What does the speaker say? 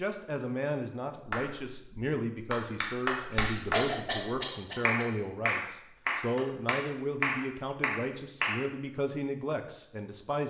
Just as a man is not righteous merely because he serves and is devoted to works and ceremonial rites, so neither will he be accounted righteous merely because he neglects and despises